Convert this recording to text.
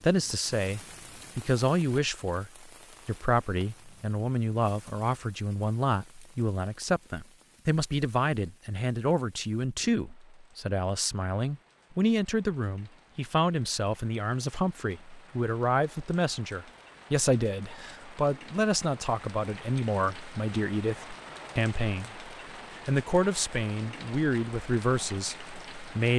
That is to say, because all you wish for, your property, and a woman you love are offered you in one lot, you will not accept them. They must be divided and handed over to you in 2, said Alice, smiling. When he entered the room, he found himself in the arms of Humphrey, who had arrived with the messenger. Yes, I did, but let us not talk about it any more, my dear Edith. Campaign. And the court of Spain, wearied with reverses, made